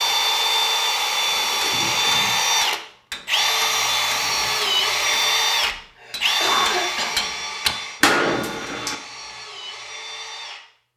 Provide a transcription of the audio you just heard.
(no speech)